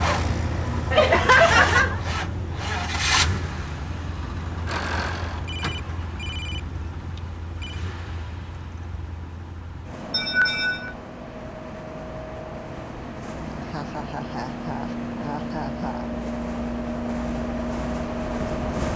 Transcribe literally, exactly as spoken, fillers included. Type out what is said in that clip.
ha ha ha ha ha ha ha.